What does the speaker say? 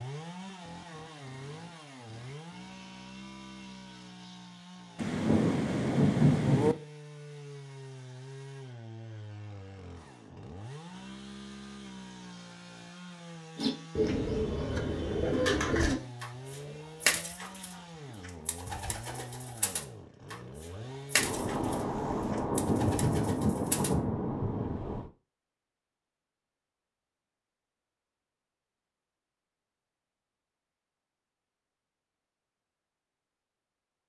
(no speech)